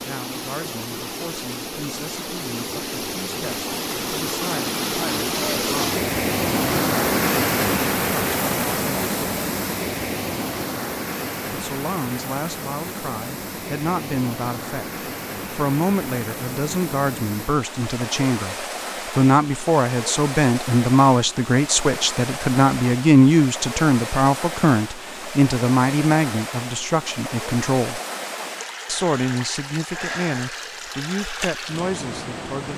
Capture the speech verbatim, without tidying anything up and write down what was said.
Now the guardsmen were forcing the princess of the wind up the two steps to the side of the pirate. Solon's last loud cry had not been without effect, for a moment later a dozen guardsmen burst into the chamber, though not before I had so bent and demolished the great switch that it could not be again used to turn the powerful current into the mighty magnet of destruction it controlled. Sword in a significant manner, the youth crept noiselessly toward the